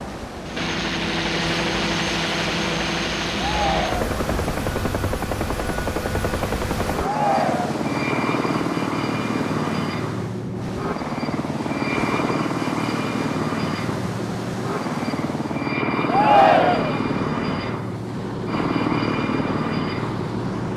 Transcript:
(no speech)